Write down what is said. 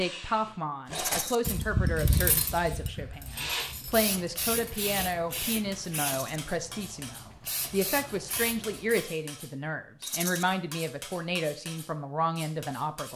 Tachmann, a close interpreter of certain sides of Chopin, playing this coda piano, pianissimo, and prestissimo. The effect was strangely irritating to the nerves, and reminded me of a tornado seen from the wrong end of an opera glass.